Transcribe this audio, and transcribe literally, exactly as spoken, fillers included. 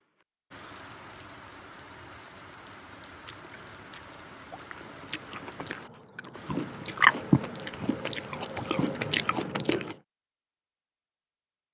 (no speech)